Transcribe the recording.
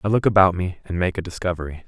I look about me and make a discovery.